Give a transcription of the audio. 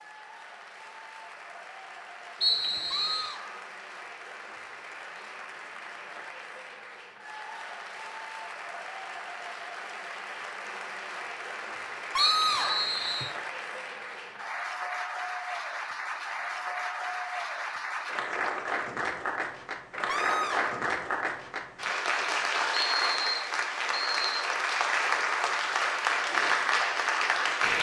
(no speech)